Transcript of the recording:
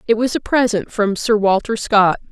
It was a present from Sir Walter Scott.